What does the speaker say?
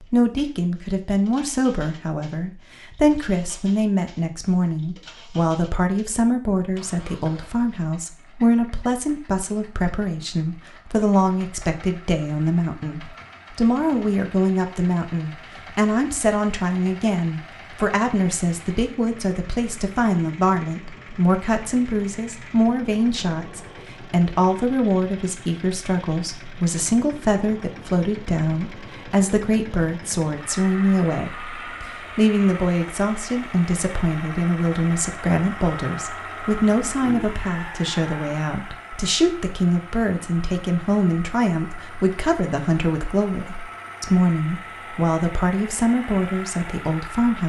No deacon could have been more sober, however, than Chris when they met next morning, while the party of summer boarders at the old farmhouse were in a pleasant bustle of preparation for the long-expected day on the mountain. Tomorrow we are going up the mountain, and I'm set on trying again, for Abner says the big woods are the place to find the varmint, more cuts and bruises, more vain shots, and all the reward of his eager struggles was a single feather that floated down as the great bird soared serenely away, leaving the boy exhausted and disappointed in a wilderness of granite boulders, with no sign of a path to show the way out. To shoot the king of birds and take him home in triumph would cover the hunter with glory. This morning, while the party of summer boarders at the old farmhouse